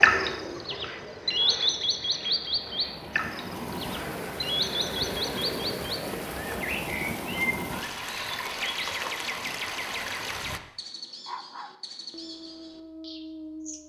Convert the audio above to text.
(no speech)